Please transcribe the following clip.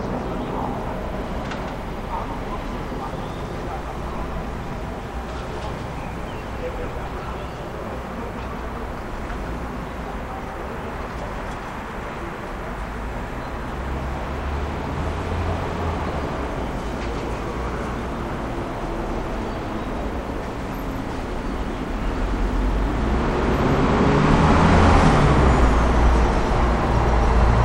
(no speech)